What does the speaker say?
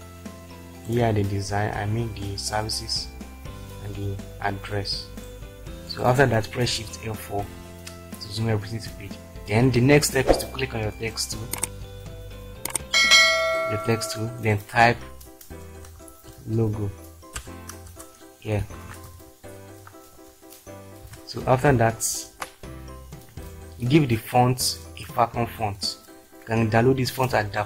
Here the the services and the address. So after that, press Shift F4 to zoom everything to page. Then the next step is to click on your text tool. Then type logo here. So after that, give the font a Falcon font. You can download this font at